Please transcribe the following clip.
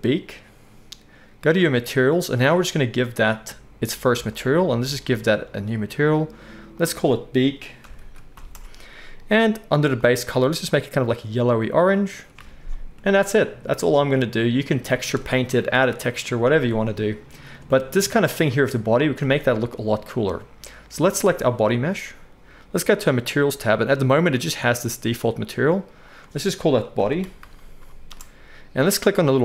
bake. Go to your materials, and now we're just going to give that its first material, and let's just give that a new material. Let's call it bake. And under the base color, let's just make it kind of like a yellowy orange. And that's it. That's all I'm going to do. You can texture paint it, add a texture, whatever you want to do. But this kind of thing here of the body, we can make that look a lot cooler. So let's select our body mesh. Let's go to our materials tab, and at the moment it just has this default material. Let's just call that body. And let's click on the little